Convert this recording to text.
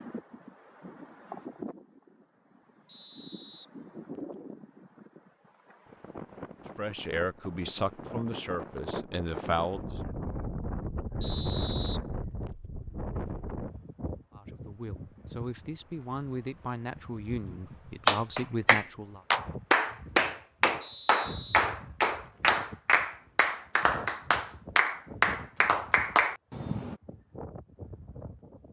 Fresh air could be sucked from the surface and the fouls part of the will. So if this be one with it by natural union, it loves it with natural love.